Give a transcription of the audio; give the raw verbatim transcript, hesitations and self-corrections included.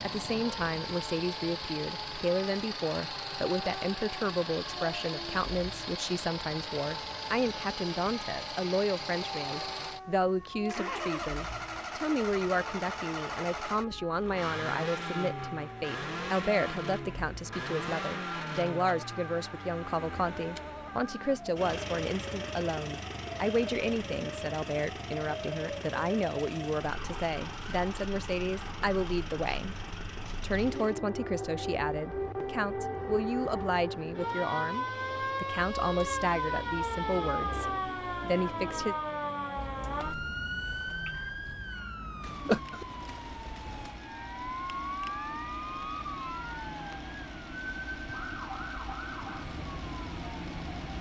At the same time, Mercedes reappeared, paler than before, but with that imperturbable expression of countenance which she sometimes wore. "I am Captain Dantès, a loyal Frenchman, though accused of treason. Tell me where you are conducting me, and I promise you on my honour I will submit to my fate." Albert had left the count to speak to his lover, Danglars to converse with young Cavalcanti. Monte Cristo was for an instant alone. "I wager anything," said Albert, interrupting her, "that I know what you were about to say." "Then," said Mercédès, "I will lead the way." Turning towards Monte Cristo, she added, "Count, will you oblige me with your arm?" The count almost staggered at these simple words. Then he fixed his...